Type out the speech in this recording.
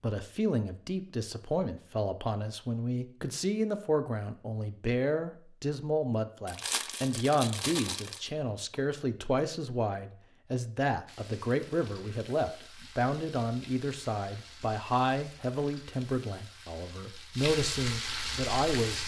But a feeling of deep disappointment fell upon us when we could see in the foreground only bare, dismal mudflats, and beyond these a channel scarcely twice as wide as that of the great river we had left, bounded on either side by high, heavily timbered land. Oliver, noticing that I was